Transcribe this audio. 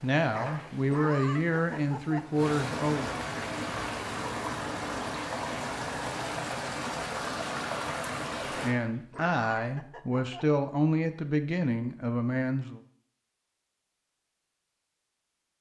Now, we were a year and 3/4 old. And I was still only at the beginning of a man's life.